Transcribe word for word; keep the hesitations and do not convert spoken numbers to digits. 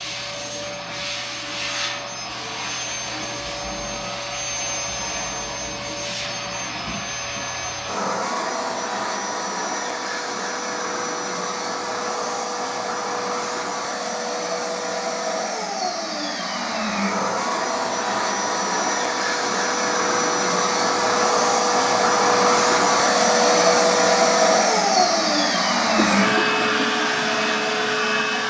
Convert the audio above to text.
(no speech)